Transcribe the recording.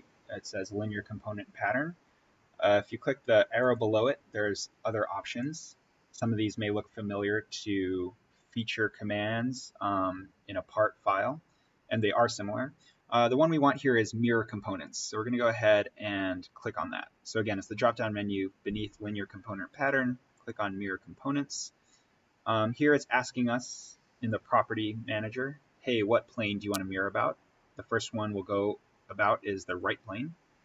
It says linear component pattern. If you click the arrow below it, there's other options. Some of these may look familiar to feature commands in a part file, and they are similar. The one we want here is mirror components. So we're going to go ahead and click on that. So again, it's the drop-down menu beneath linear component pattern. Click on mirror components. Here it's asking us in the property manager, hey, what plane do you want to mirror about? The first one we'll go about is the right plane.